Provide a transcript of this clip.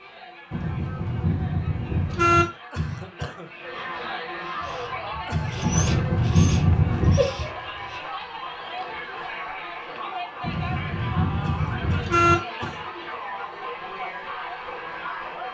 (no speech)